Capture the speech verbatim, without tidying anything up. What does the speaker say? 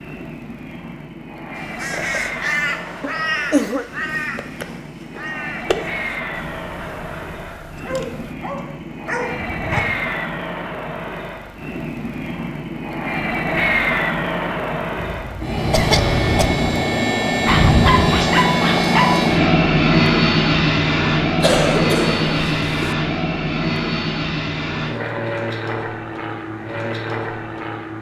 (no speech)